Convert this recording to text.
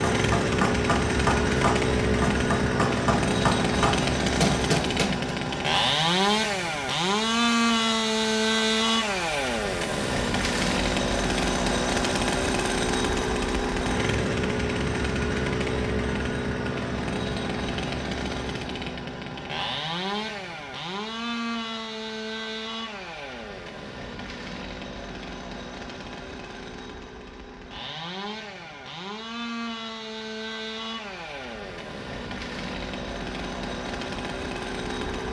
(no speech)